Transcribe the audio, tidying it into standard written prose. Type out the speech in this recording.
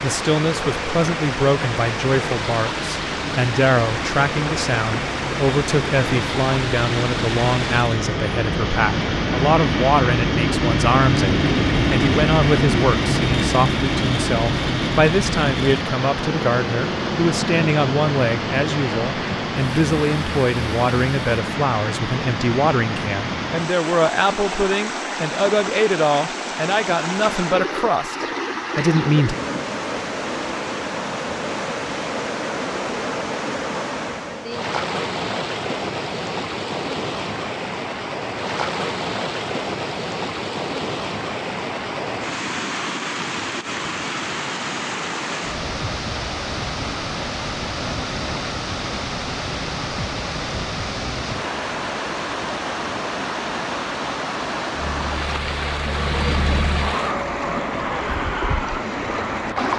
The stillness was pleasantly broken by joyful barks, and Darrow, tracking the sound, overtook Effie flying down one of the long alleys at the head of her pack. A lot of water in it makes one's arms ache, and he went on with his work, singing softly to himself. By this time we had come up to the gardener, who was standing on one leg, as usual, and busily employed in watering a bed of flowers with an empty watering can. And there were an apple pudding, and Uggug ate it all, and I got nothing but a crust. I didn't mean to.